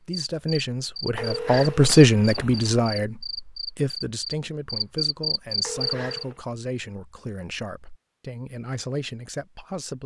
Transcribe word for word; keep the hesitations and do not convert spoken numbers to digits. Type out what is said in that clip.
These definitions would have all the precision that could be desired if the distinction between physical and psychological causation were clear and sharp. In isolation, except possibly